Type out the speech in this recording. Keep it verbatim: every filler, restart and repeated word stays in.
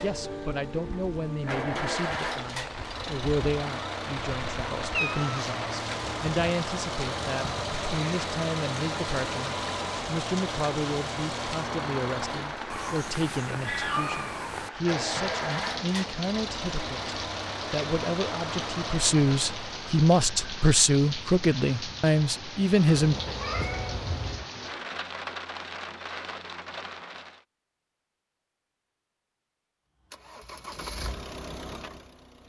Yes, but I don't know when they may be perceived at them, or where they are, rejoins the host, opening his eyes, and I anticipate that, between this time and his departure, Mister Micawber will be possibly arrested, or taken in execution. He is such an incarnate hypocrite, that whatever object he pursues, he must pursue crookedly. Times, even his